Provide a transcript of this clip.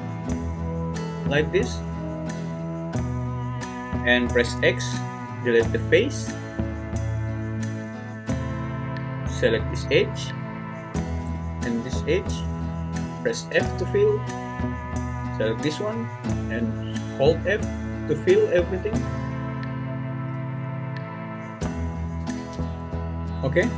like this, and press X, delete the face, select this edge and this edge, press F to fill, select this one and hold F to fill everything. Okay,